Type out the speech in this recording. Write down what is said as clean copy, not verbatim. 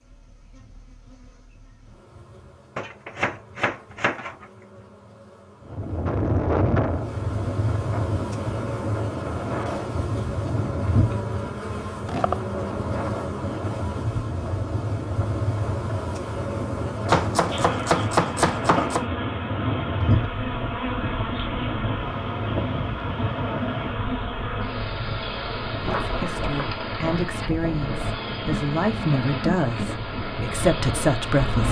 Experience, as life never does, except at such breathless